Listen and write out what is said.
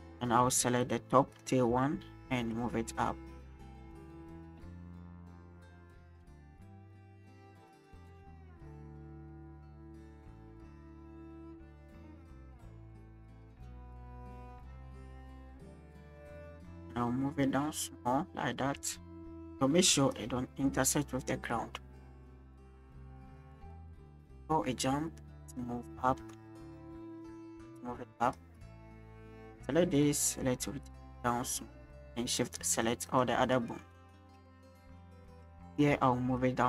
and I will select the top tail one and move it up. I'll move it down small like that, so make sure it don't intersect with the ground. For a jump, move up, move it up, select this, select it down small, and shift select all the other bone. Here I'll move it down